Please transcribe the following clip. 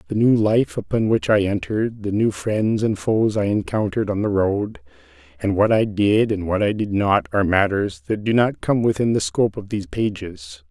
the new life upon which I entered, the new friends and foes I encountered on the road, and what I did and what I did not are matters that do not come within the scope of these pages.